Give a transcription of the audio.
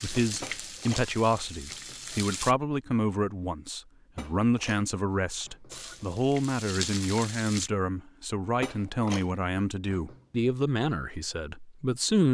With his impetuosity, he would probably come over at once and run the chance of arrest. The whole matter is in your hands, Durham, so write and tell me what I am to do. "The of the manor," he said. But soon